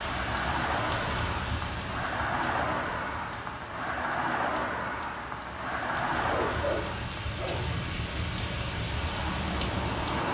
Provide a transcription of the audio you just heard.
(no speech)